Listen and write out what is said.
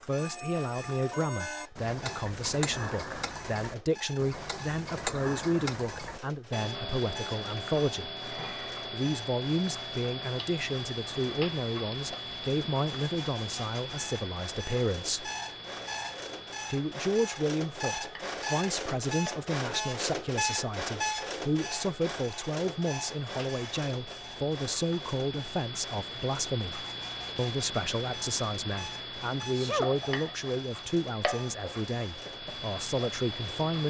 First he allowed me a grammar, then a conversation book, then a dictionary, then a prose reading book, and then a poetical anthology. These volumes, being an addition to the 2 ordinary ones, gave my little domicile a civilised appearance. To George William Foote, Vice President of the National Secular Society, who suffered for 12 months in Holloway Jail for the so-called offence of blasphemy, all the special exercise men, and we enjoyed the luxury of 2 outings every day. Our solitary confinement